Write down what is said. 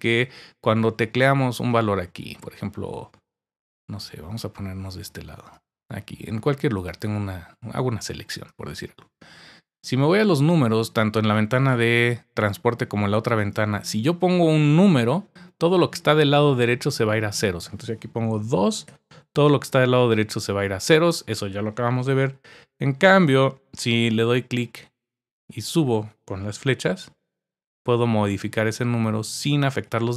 que cuando tecleamos un valor aquí, por ejemplo, no sé, vamos a ponernos de este lado. Aquí, en cualquier lugar, hago una selección, por decir algo. Si me voy a los números, tanto en la ventana de transporte como en la otra ventana, si yo pongo un número, todo lo que está del lado derecho se va a ir a ceros. Entonces aquí pongo 2, todo lo que está del lado derecho se va a ir a ceros. Eso ya lo acabamos de ver. En cambio, si le doy clic y subo con las flechas, puedo modificar ese número sin afectar los